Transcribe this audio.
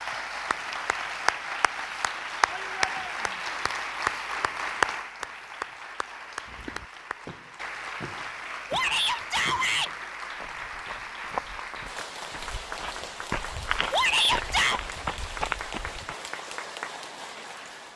(no speech)